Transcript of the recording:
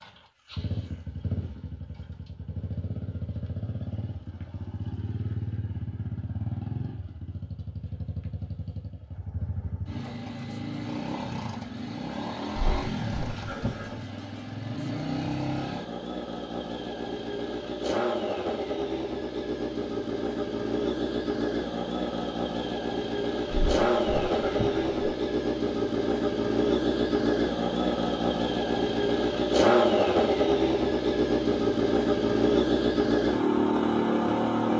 (no speech)